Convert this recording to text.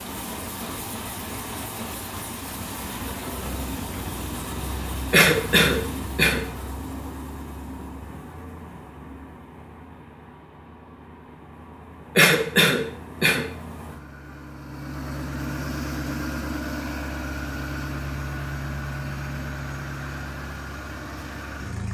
(no speech)